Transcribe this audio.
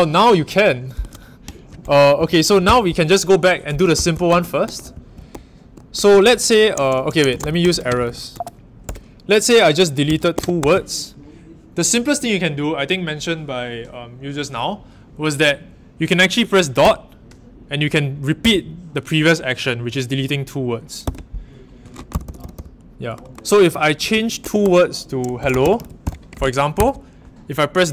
Now you can. Okay, so now we can just go back and do the simple one first. So let's say, okay, wait, let me use errors. Let's say I just deleted 2 words. The simplest thing you can do, I think mentioned by you just now, was that you can actually press dot and you can repeat the previous action, which is deleting 2 words. Yeah. So if I change 2 words to hello, for example, if I press